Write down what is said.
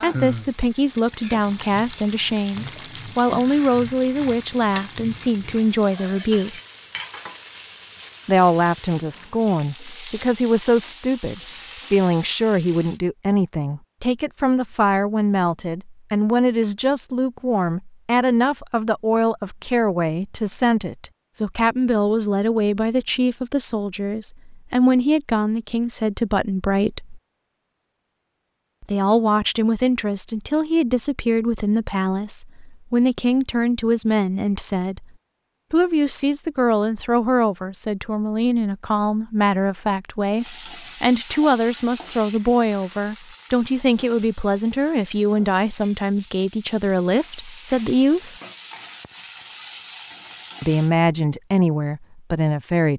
At this the Pinkies looked downcast and ashamed, while only Rosalie the Witch laughed and seemed to enjoy the rebuke. They all laughed him to scorn because he was so stupid, feeling sure he wouldn't do anything. Take it from the fire when melted, and when it is just lukewarm, add enough of the oil of caraway to scent it. So Cap'n Bill was led away by the chief of the soldiers, and when he had gone the king said to Button-Bright. They all watched him with interest until he had disappeared within the palace, when the king turned to his men and said, "Two of you seize the girl and throw her over," said Tourmaline in a calm, matter-of-fact way, "and 2 others must throw the boy over." "Don't you think it would be pleasanter if you and I sometimes gave each other a lift?" said the youth. Be imagined anywhere but in a fairy